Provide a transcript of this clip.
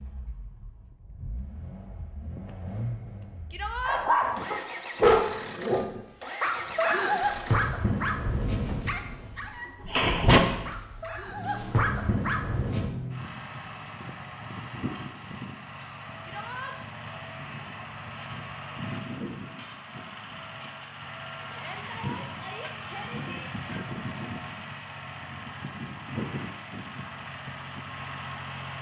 Get off!